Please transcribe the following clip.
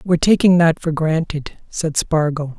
"We're taking that for granted," said Spargo.